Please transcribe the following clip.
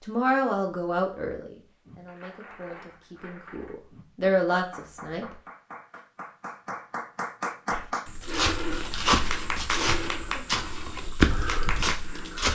Tomorrow I'll go out early, and I'll make a point of keeping cool. There are lots of snipe.